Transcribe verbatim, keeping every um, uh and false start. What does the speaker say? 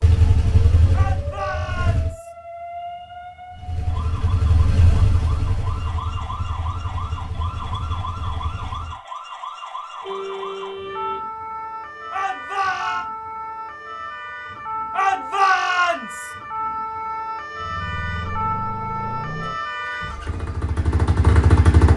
(no speech)